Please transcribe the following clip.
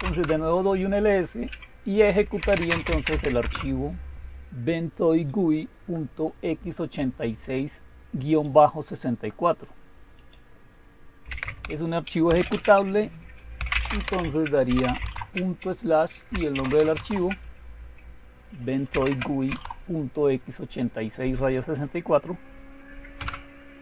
Entonces de nuevo doy un ls y ejecutaría entonces el archivo ventoy.gui.x86-64. Es un archivo ejecutable, entonces daría / y el nombre del archivo ventoy.gui.x86-64.